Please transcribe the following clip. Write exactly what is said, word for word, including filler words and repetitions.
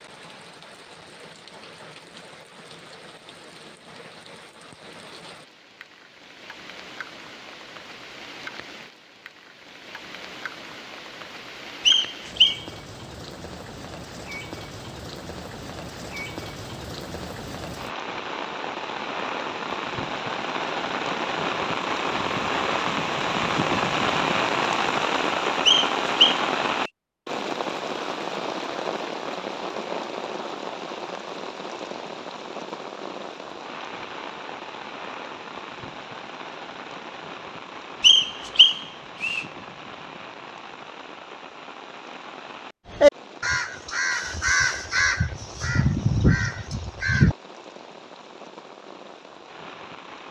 (no speech)